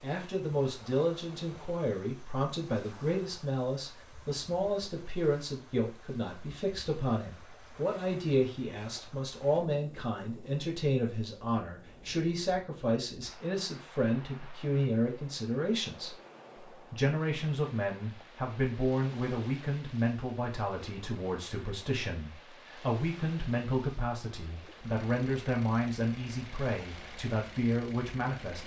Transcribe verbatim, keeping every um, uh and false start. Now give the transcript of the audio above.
After the most diligent inquiry, prompted by the greatest malice, the smallest appearance of guilt could not be fixed upon him. What idea, he asked, must all mankind entertain of his honor, should he sacrifice his innocent friend to pecuniary considerations? Generations of men have been born with a weakened mental vitality towards superstition, a weakened mental capacity that renders their minds an easy prey to that fear which manifests